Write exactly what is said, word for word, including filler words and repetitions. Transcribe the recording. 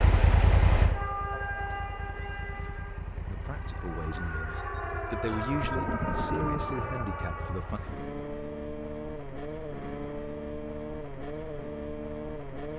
The practical ways and means that they were usually seriously handicapped for the fun.